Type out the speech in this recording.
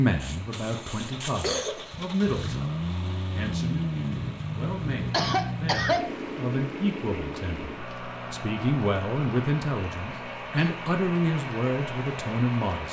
man of about 25, of middle size, handsome and well-made, and of an equable temper, speaking well and with intelligence, and uttering his words with a tone of modesty.